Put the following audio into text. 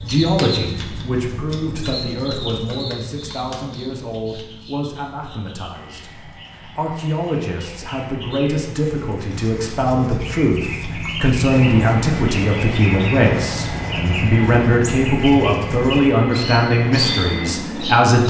Geology, which proved that the Earth was more than 6,000 years old, was anathematized. Archaeologists had the greatest difficulty to expound the truth concerning the antiquity of the human race, and be rendered capable of thoroughly understanding mysteries as it